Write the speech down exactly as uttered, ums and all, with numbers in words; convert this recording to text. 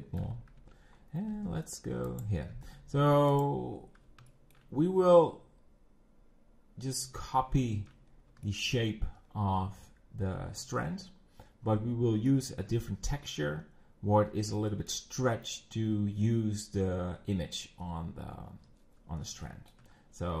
more. And let's go here. So we will just copy the shape of the strand, but we will use a different texture where it is a little bit stretched to use the image on the on the strand. So